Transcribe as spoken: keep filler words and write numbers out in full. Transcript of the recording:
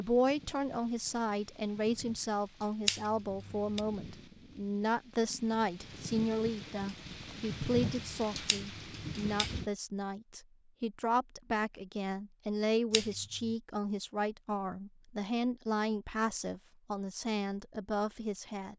The boy turned on his side and raised himself on his elbow for a moment. "Not this night, Señorita," he pleaded softly. "Not this night." He dropped back again, and lay with his cheek on his right arm, the hand lying passive on the sand above his head.